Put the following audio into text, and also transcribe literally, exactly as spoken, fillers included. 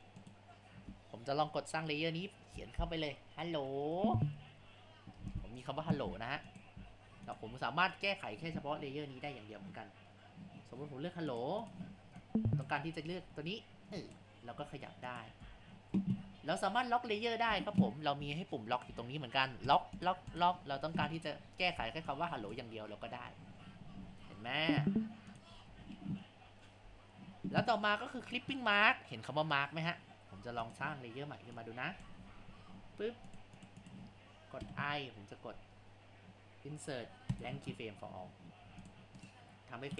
ผมจะลองกดสร้างเลเยอร์นี้เขียนเข้าไปเลยฮัลโหลผมมีคำว่าฮัลโหลนะฮะแต่ผมสามารถแก้ไขแค่เฉพาะเลเยอร์นี้ได้อย่างเดียวเหมือนกันสมมติผมเลือกฮัลโหลต้องการที่จะเลือกตัวนี้เออเราก็ขยับได้เราสามารถล็อกเลเยอร์ได้ครับผมเรามีให้ปุ่มล็อกอยู่ตรงนี้เหมือนกันล็อกล็อกล็อกเราต้องการที่จะแก้ไขแค่คำว่าฮัลโหลอย่างเดียวเราก็ได้เห็นไหมแล้วต่อมาก็คือ clipping mark เห็นคำว่า mark ไหมฮะผมจะลองสร้างเลเยอร์ใหม่ขึ้นมาดูนะปึ๊บกด I ผมจะกด insert blank keyframe for all ทำให้เฟ